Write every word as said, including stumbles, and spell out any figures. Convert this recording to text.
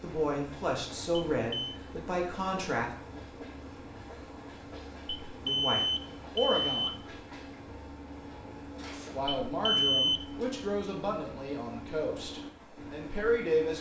The boy flushed so red that by contrast, white. Oregon. Wild marjoram, which grows abundantly on the coast. And Perry Davis